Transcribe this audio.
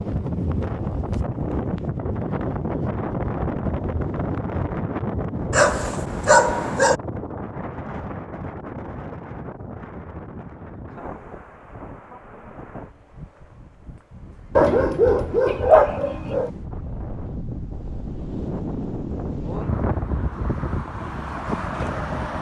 (no speech)